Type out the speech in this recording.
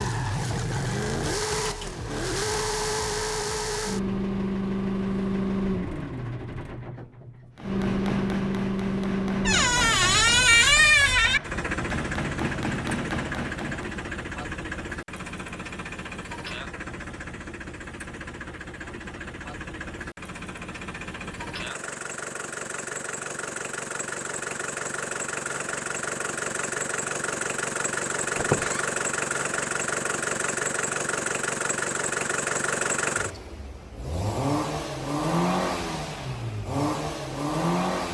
(no speech)